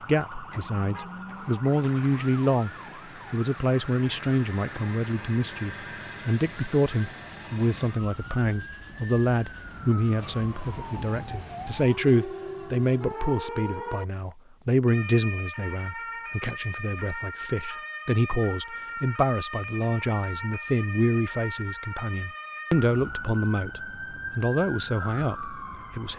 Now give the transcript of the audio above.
gap, besides, was more than usually long. It was a place where any stranger might come readily to mischief, and Dick bethought him, with something like a pang, of the lad whom he had so imperfectly directed. To say truth, they made but poor speed of it by now, labouring dismally as they ran, and catching for their breath like fish. Then he paused, embarrassed by the large eyes and the thin, weary face of his companion. The window looked upon the moat, and although it was so high up, it was